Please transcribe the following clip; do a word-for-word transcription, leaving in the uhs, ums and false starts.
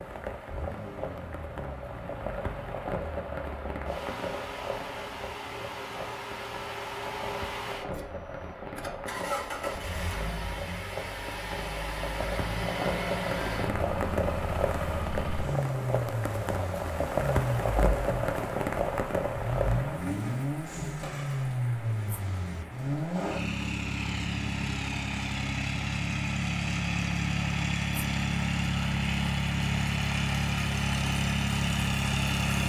(no speech)